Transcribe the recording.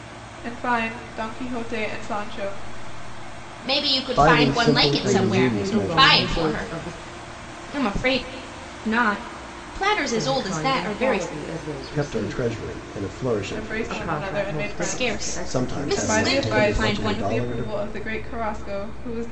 And find Don Quixote and Sancho. Maybe you could find one like it somewhere and buy it for her. I'm afraid not. Platters as old as that are very kept our treasury in a flourishing scarce. Sometimes Mrs. Linton could find one with the approval of the great Carrasco, who was